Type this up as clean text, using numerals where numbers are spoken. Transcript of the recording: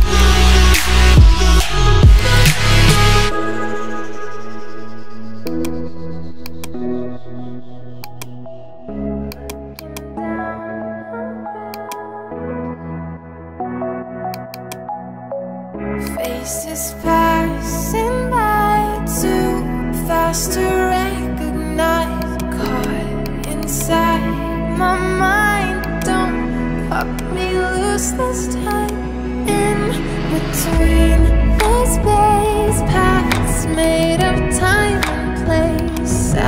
Faces passing by, too fast to recognize. Caught inside my mind, don't cut me loose this time. In between the space, paths made of time and place.